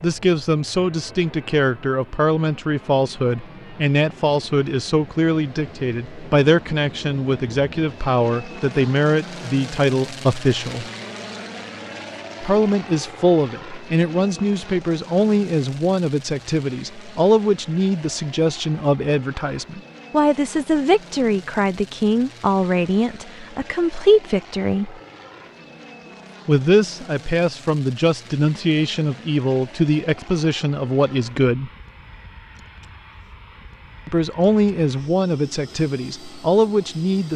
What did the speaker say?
This gives them so distinct a character of parliamentary falsehood, and that falsehood is so clearly dictated by their connection with executive power that they merit the title official. Parliament is full of it, and it runs newspapers only as one of its activities, all of which need the suggestion of advertisement. "Why, this is a victory!" cried the king, all radiant. "A complete victory!" With this, I pass from the just denunciation of evil to the exposition of what is good. Only as one of its activities, all of which need the